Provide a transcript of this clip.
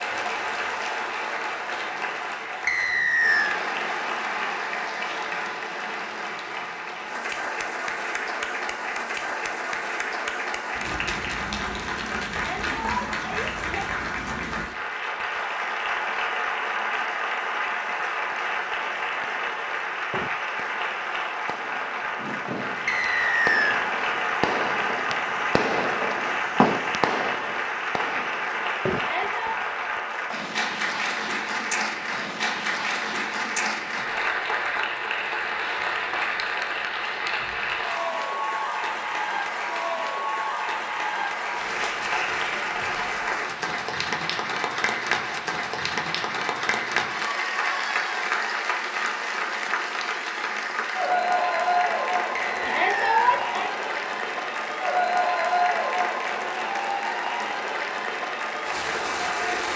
(no speech)